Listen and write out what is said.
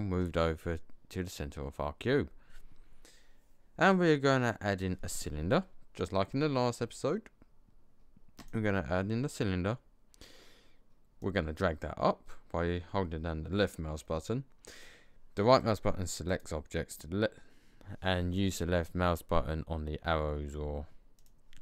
moved over to the center of our cube. And we're going to add in a cylinder, just like in the last episode. We're going to add in the cylinder. We're going to drag that up by holding down the left mouse button. The right mouse button selects objects to and use the left mouse button on the arrows or